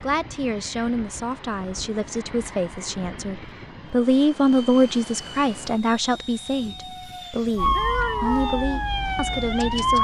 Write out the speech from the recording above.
Glad tears shone in the soft eyes she lifted to his face as she answered, "Believe on the Lord Jesus Christ, and thou shalt be saved. Believe, only believe. What else could have made you so